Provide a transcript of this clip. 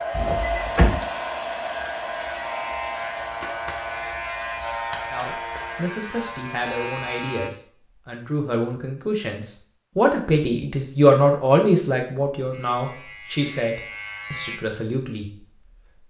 Now, Mrs. Frisky had her own ideas and drew her own conclusions. "What a pity it is you are not always like what you are now," she said resolutely.